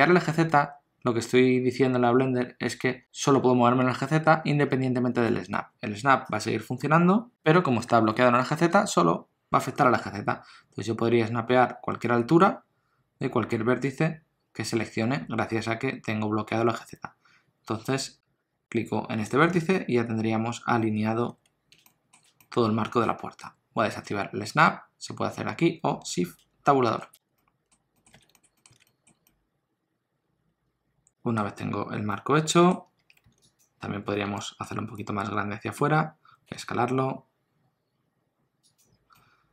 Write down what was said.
el eje Z, lo que estoy diciendo en la Blender es que solo puedo moverme en el eje Z independientemente del snap. El snap va a seguir funcionando, pero como está bloqueado en el eje Z, solo va a afectar al eje Z. Entonces yo podría snapear cualquier altura de cualquier vértice que seleccione gracias a que tengo bloqueado el eje Z. Entonces clico en este vértice y ya tendríamos alineado todo el marco de la puerta. Voy a desactivar el snap, se puede hacer aquí, o Shift tabulador. Una vez tengo el marco hecho, también podríamos hacerlo un poquito más grande hacia afuera, escalarlo.